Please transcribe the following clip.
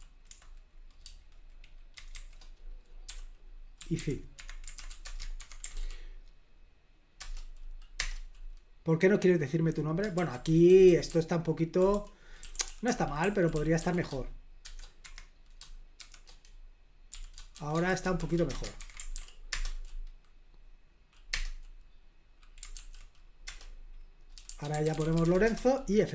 if. ¿Por qué no quieres decirme tu nombre? Bueno, aquí esto está un poquito... No está mal, pero podría estar mejor. Ahora está un poquito mejor. Ahora ya ponemos Lorenzo y